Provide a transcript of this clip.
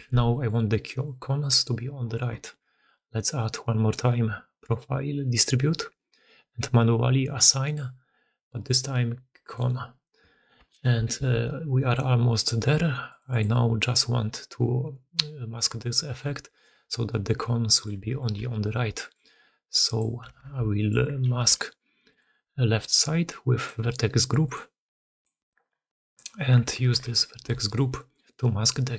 Now I want the corners to be on the right. Let's add one more time profile, distribute, and manually assign, but this time corner. And we are almost there. I now just want to mask this effect so that the cones will be only on the right. So I will mask the left side with vertex group and use this vertex group to mask the